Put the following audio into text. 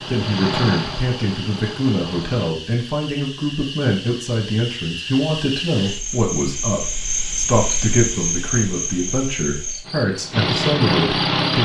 Then he returned, panting to the Vicuna Hotel and finding a group of men outside the entrance who wanted to know what was up. Stopped to give them the cream of the adventure, hearts at the sound of it.